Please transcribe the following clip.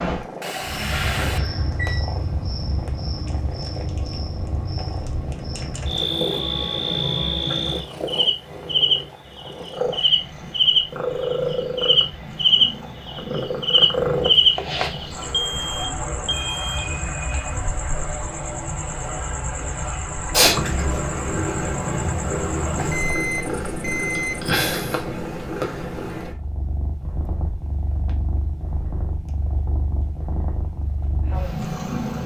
(no speech)